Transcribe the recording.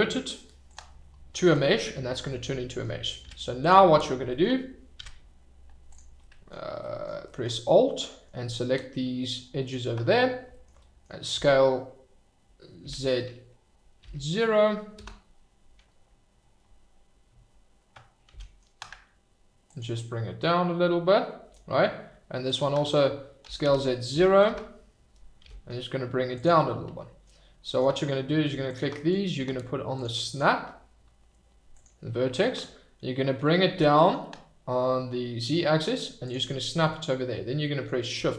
it to a mesh, and that's going to turn into a mesh. So now what you're going to do, press Alt and select these edges over there and scale Z0. And just bring it down a little bit, right? And this one also scale Z0. I'm just going to bring it down a little bit. So what you're going to do is you're going to click these, you're going to put on the snap, the vertex, you're going to bring it down on the Z axis, and you're just going to snap it over there. Then you're going to press Shift